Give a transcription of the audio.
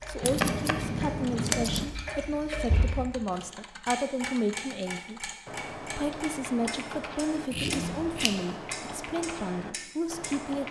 So all the king's administration had no effect upon the monster, other than to make him angry. Practices magic that benefited his own family, explained Banda, who was keeping it